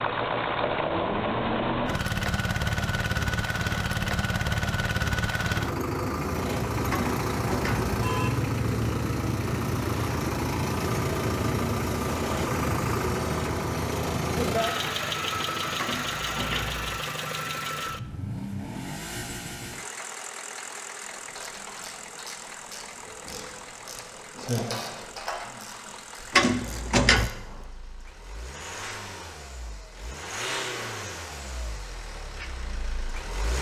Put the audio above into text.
(no speech)